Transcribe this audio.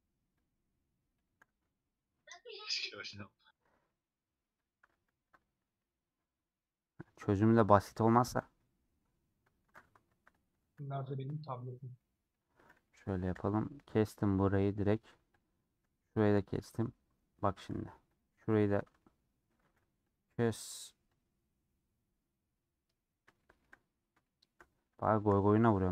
Çözümü de basit olmazsa. Bunlar da benim tabletim. Şöyle yapalım. Kestim burayı direkt. Şurayı da kestim. Bak şimdi. Şurayı da kes. Bak goygoyuna vuruyorum.